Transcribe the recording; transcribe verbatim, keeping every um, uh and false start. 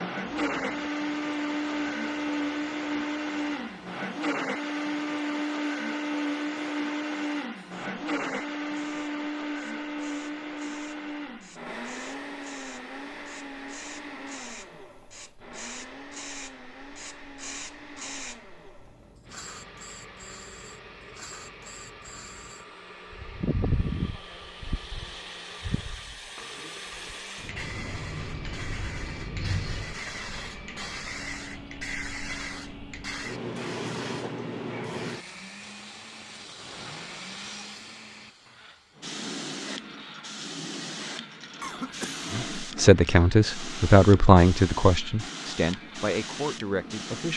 said the Countess, without replying to the question. Stand by a court-directed official.